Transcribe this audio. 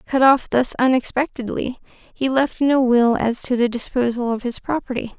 cut off thus unexpectedly, he left no will as to the disposal of his property.